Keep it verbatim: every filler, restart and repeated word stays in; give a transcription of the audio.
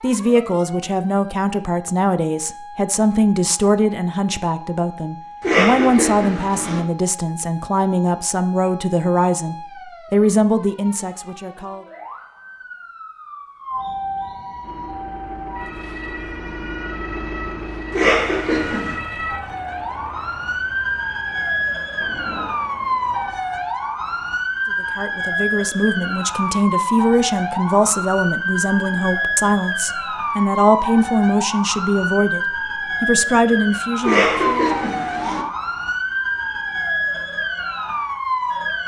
These vehicles, which have no counterparts nowadays, had something distorted and hunchbacked about them, and when one saw them passing in the distance and climbing up some road to the horizon, they resembled the insects which are called with a vigorous movement which contained a feverish and convulsive element resembling hope, silence, and that all painful emotions should be avoided. He prescribed an infusion of